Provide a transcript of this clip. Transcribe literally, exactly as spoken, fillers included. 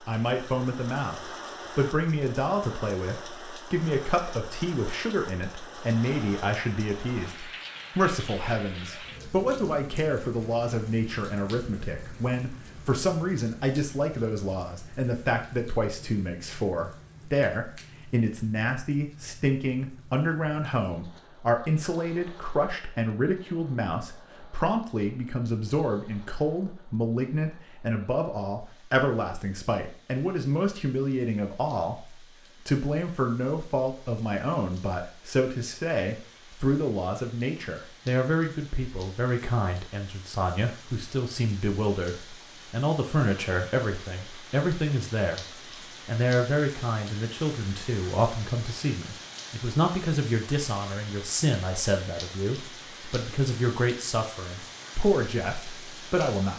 I might foam at the mouth, but bring me a doll to play with, give me a cup of tea with sugar in it, and maybe I should be appeased. Merciful heavens! But what do I care for the laws of nature and arithmetic, when, for some reason, I dislike those laws and the fact that twice two makes four? There, in its nasty, stinking, underground home, our insulated, crushed, and ridiculed mouse promptly becomes absorbed in cold, malignant, and above all, everlasting spite. And what is most humiliating of all, to blame for no fault of my own, but, so to say, through the laws of nature. They are very good people, very kind, answered Sónya, who still seemed bewildered. And all the furniture, everything, everything is there. And they are very kind, and the children, too, often come to see me. It was not because of your dishonor and your sin I said that of you, but because of your great suffering. Poor Jeff! But I will not